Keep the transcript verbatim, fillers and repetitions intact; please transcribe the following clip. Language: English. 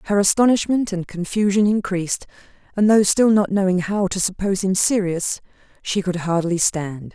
Her astonishment and confusion increased, and though still not knowing how to suppose him serious, she could hardly stand.